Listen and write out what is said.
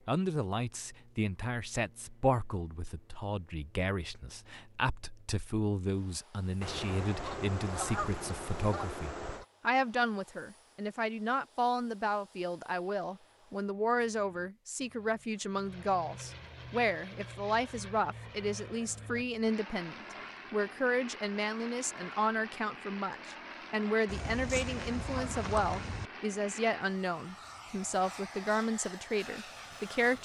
Under the lights, the entire set sparkled with a tawdry garishness, apt to fool those uninitiated into the secrets of photography. I have done with her, and if I do not fall on the battlefield, I will, when the war is over, seek a refuge among the Gauls, where, if the life is rough, it is at least free and independent, where courage and manliness and honor count for much, and where the enervating influence of wealth is as yet unknown, himself with the garments of a trader, the character